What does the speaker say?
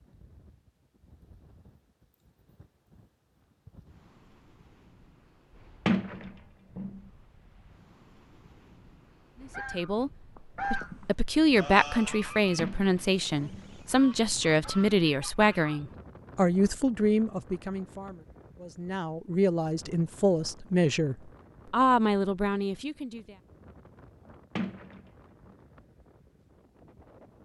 A table, a peculiar backcountry phrase or pronunciation, some gesture of timidity or swaggering. Our youthful dream of becoming farmers was now realized in fullest measure. Ah, my little brownie, if you can do that.